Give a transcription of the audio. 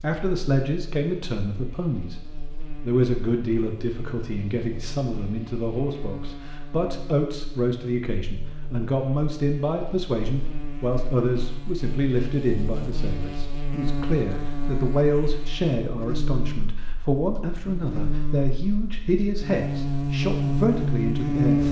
After the sledges came the turn of the ponies. There was a good deal of difficulty in getting some of them into the horse box, but Oates rose to the occasion and got most in by persuasion, whilst others were simply lifted in by the sailors. It was clear that the whales shared our astonishment, for one after another their huge, hideous heads shot vertically into the air,